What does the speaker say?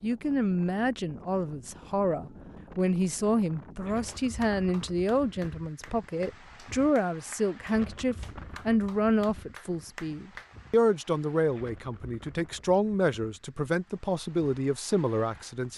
You can imagine Oliver's horror when he saw him thrust his hand into the old gentleman's pocket, draw out a silk handkerchief, and run off at full speed. He urged on the railway company to take strong measures to prevent the possibility of similar accidents